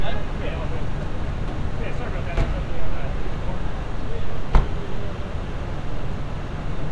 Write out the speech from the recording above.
(no speech)